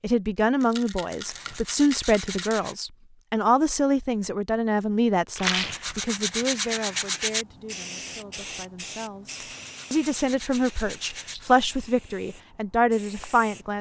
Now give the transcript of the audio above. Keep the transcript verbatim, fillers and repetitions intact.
It had begun among the boys, but soon spread to the girls, and all the silly things that were done in Avonlea that summer, because the doers thereof were dared to do them, were killed up by themselves. Rosie descended from her perch, flushed with victory, and darted a defiant glance